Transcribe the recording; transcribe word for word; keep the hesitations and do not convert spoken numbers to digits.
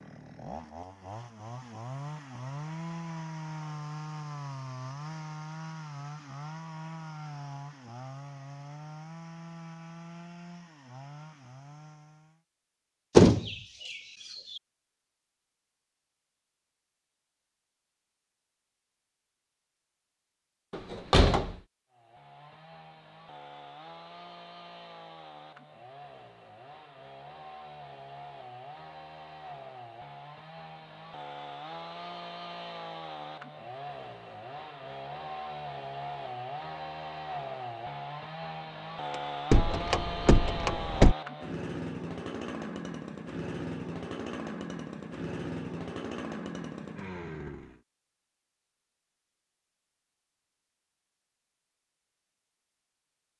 (no speech)